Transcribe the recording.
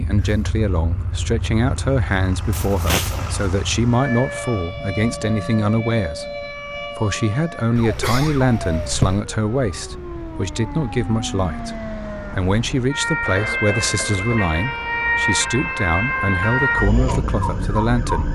and gently along, stretching out her hands before her so that she might not fall against anything unawares, for she had only a tiny lantern slung at her waist, which did not give much light. And when she reached the place where the sisters were lying, she stooped down and held a corner of the cloth up to the lantern,